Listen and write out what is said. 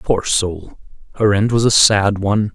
Poor soul, her end was a sad one.